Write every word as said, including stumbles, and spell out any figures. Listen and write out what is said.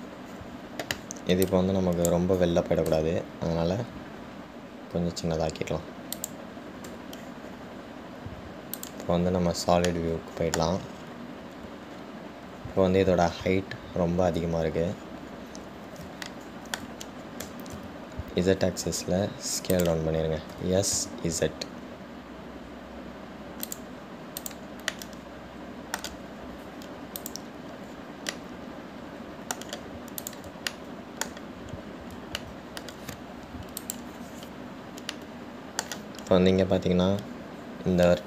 இது இப்போ வந்து நமக்கு ரொம்ப வெள்ளை போயிடக்கூடாது, அதனால் கொஞ்சம் சின்னதாக்கிடலாம். இப்போ வந்து நம்ம சாலிட் வியூக்கு போயிடலாம். இப்போ வந்து இதோட ஹைட் ரொம்ப அதிகமாக இருக்குது. இசட் ஆக்சிஸில் ஸ்கேல் டவுன் பண்ணிடுங்க. S Z. இப்போ வந்து இங்கே பார்த்தீங்கன்னா இந்த